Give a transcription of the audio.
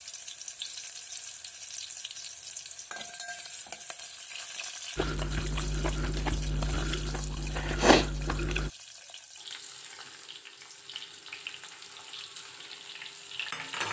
(no speech)